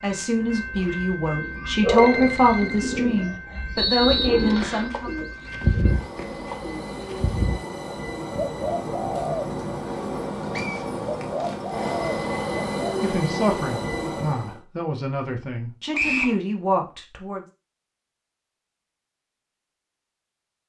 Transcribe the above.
As soon as Beauty awoke, she told her father this dream, but though it gave him some comfort, you've been suffering. That was another thing. Chick and Beauty walked towards